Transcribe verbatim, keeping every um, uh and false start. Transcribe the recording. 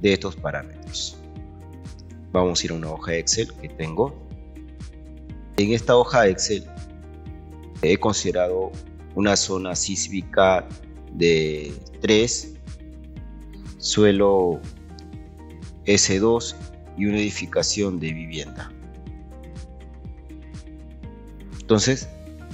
de estos parámetros. Vamos a ir a una hoja Excel que tengo. En esta hoja Excel he considerado una zona sísmica de tres, suelo ese dos y una edificación de vivienda. Entonces